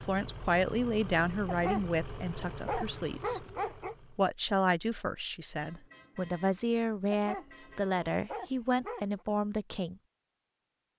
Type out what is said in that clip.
Florence quietly laid down her riding whip and tucked up her sleeves. "What shall I do first?" she said. When the vizier read the letter, he went and informed the king.